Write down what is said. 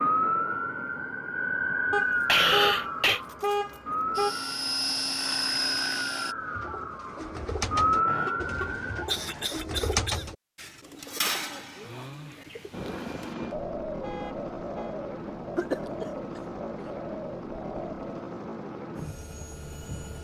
(no speech)